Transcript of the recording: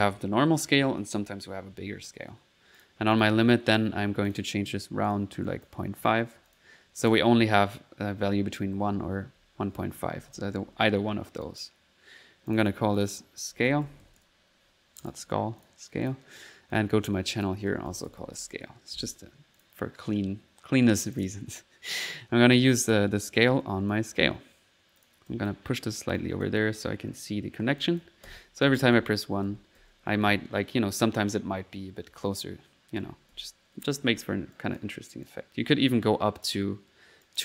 have the normal scale, and sometimes we have a bigger scale. And on my limit, then I'm going to change this round to like 0.5. So we only have a value between 1 or 1.5. It's either one of those. I'm going to call this scale, not skull, scale, and go to my channel here and also call it scale. It's just for cleanness reasons. I'm going to use the scale on my scale. I'm going to push this slightly over there so I can see the connection. So every time I press 1, I might, like, you know, sometimes it might be a bit closer, you know, just makes for a kind of interesting effect. You could even go up to